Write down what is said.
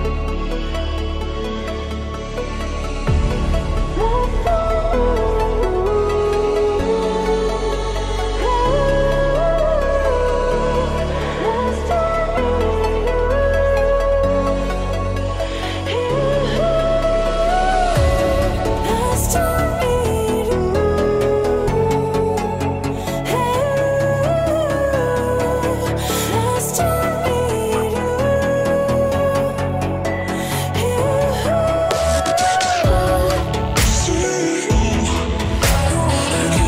(no speech)